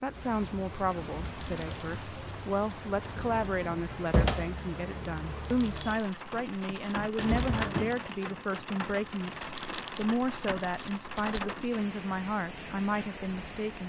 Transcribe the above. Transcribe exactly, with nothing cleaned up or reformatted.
That sounds more probable, said Egbert. Well, let's collaborate on this letter of thanks and get it done. Gloomy silence frightened me, and I would never have dared to be the first in breaking it, the more so that, in spite of the feelings of my heart, I might have been mistaken.